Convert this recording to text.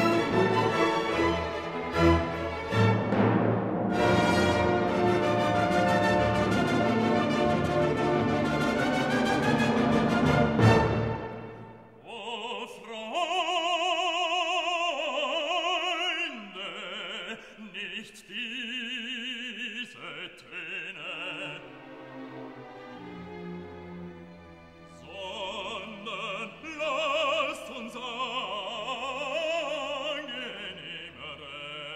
(no speech)